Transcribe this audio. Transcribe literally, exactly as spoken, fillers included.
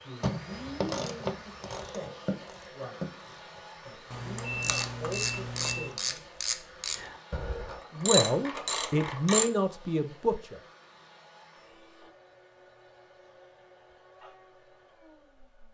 Well, it may not be a butcher.